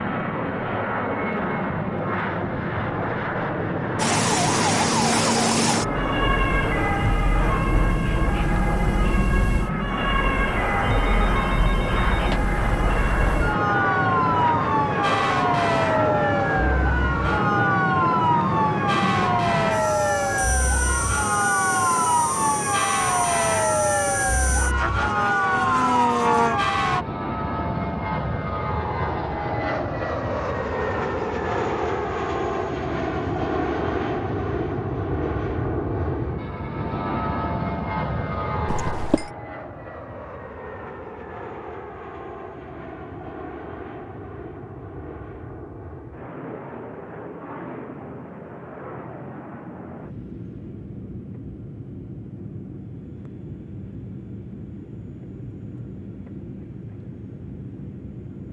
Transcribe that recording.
(no speech)